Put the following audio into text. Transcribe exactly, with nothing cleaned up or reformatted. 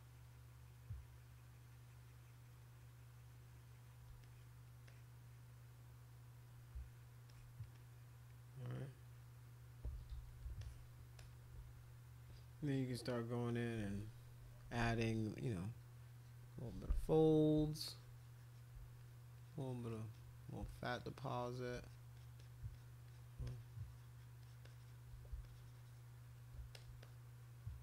All right. Then you can start going in and adding, you know, a little bit of folds, a little bit of more fat deposit.